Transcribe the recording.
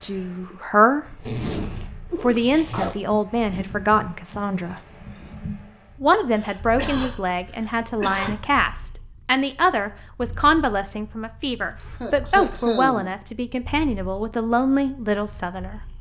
to her? For the instant, the old man had forgotten Cassandra. One of them had broken his leg and had to lie in a cast, and the other was convalescing from a fever, but both were well enough to be companionable with the lonely little Southerner.